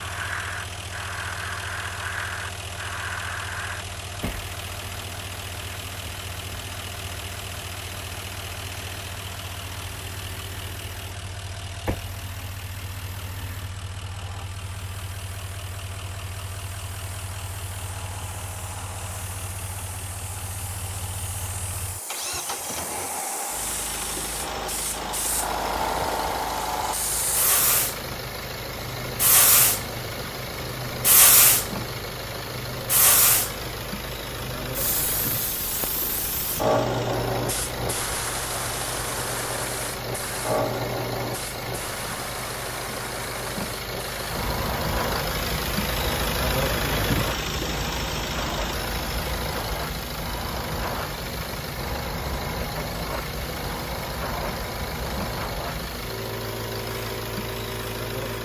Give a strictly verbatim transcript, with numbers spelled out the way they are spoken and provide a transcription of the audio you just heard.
(no speech)